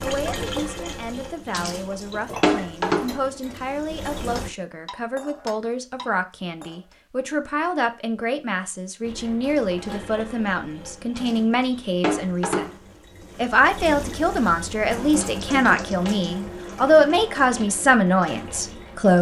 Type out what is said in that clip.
Away at the eastern end of the valley was a rough plain, composed entirely of loaf sugar covered with boulders of rock candy, which were piled up in great masses reaching nearly to the foot of the mountains, containing many caves and recesses. If I fail to kill the monster, at least it cannot kill me, although it may cause me some annoyance.